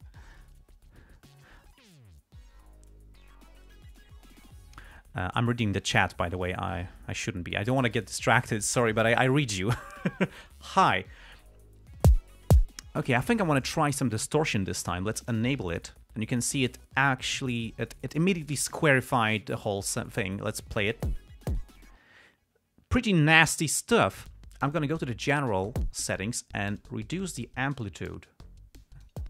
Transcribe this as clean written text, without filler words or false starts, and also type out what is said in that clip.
I'm reading the chat, by the way. I shouldn't be. I don't want to get distracted. Sorry, but I read you. Hi. Okay, I think I want to try some distortion this time. Let's enable it. And you can see it actually, it immediately squarified the whole thing. Let's play it. Pretty nasty stuff. I'm going to go to the general settings and reduce the amplitude.